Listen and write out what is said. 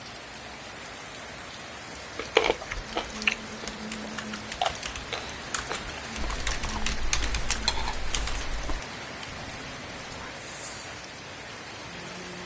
(no speech)